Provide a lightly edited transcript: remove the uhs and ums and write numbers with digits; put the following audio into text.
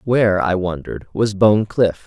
Where, I wondered, was Bone Cliff?